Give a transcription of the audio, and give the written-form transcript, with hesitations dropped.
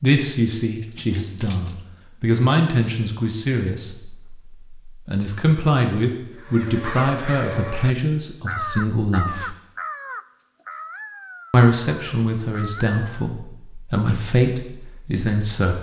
This, you see, the chiefs had done, because my intentions grew serious, and if complied with, would deprive her of the pleasures of a single life. My reception with her is doubtful, and my fate is then certain.